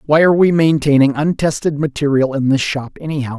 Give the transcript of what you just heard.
Why are we maintaining untested material in this shop anyhow?